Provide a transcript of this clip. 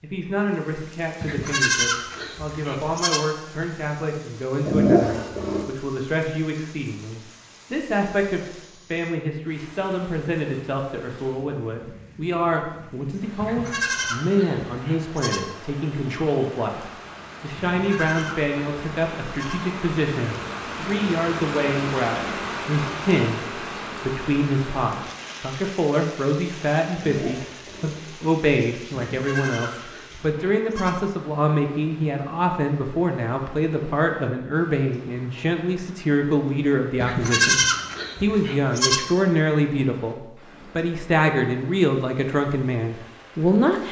If he's not an aristocrat to the fingertips, I'll give up all my work, turn Catholic, and go into a nunnery, which will distress you exceedingly." This aspect of family history seldom presented itself to Ursula Winwood. We are, what does he call it? Man on his planet, taking control of life. The shiny brown spaniel took up a strategic position 3 yards away in the grass, his chin between his paws. Dr. Fuller, rosy, fat, and 50, obeyed, like everyone else. But during the process of lawmaking, he had often, before now, played the part of an urbane and gently satirical leader of the opposition. He was young, extraordinarily beautiful, but he staggered and reeled like a drunken man. "Will not